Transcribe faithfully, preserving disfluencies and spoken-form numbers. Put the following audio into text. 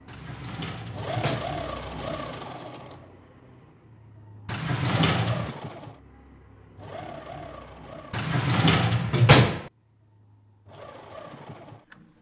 (no speech)